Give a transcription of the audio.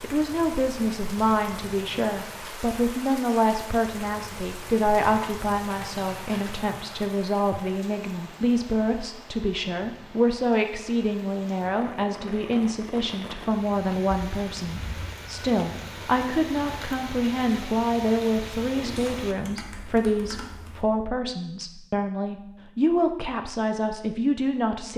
It was no business of mine, to be sure, but with none the less pertinacity did I occupy myself in attempts to resolve the enigma. These berths, to be sure, were so exceedingly narrow as to be insufficient for more than one person. Still, I could not comprehend why there were 3 staterooms for these 4 persons. Sternly, "You will capsize us if you do not